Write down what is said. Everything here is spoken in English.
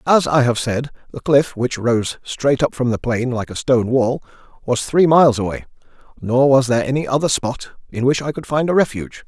As I have said, the cliff, which rose straight up from the plain like a stone wall, was 3 miles away, nor was there any other spot in which I could find a refuge.